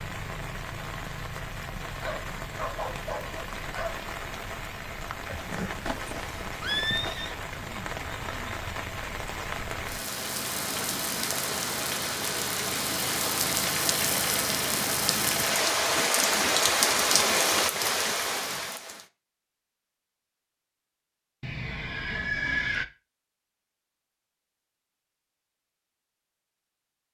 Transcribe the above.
(no speech)